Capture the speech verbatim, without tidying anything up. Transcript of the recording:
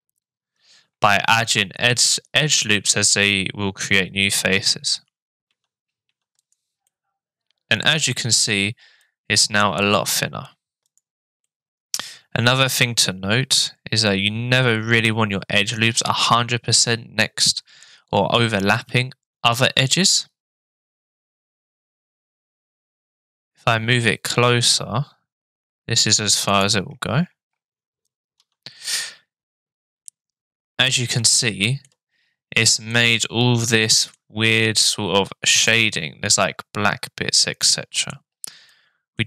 by adding edge, edge loops as they will create new faces. And as you can see, it's now a lot thinner. Another thing to note is that you never really want your edge loops one hundred percent next or overlapping other edges. If I move it closer, this is as far as it will go. As you can see, it's made all this weird sort of shading. There's like black bits, et cetera. We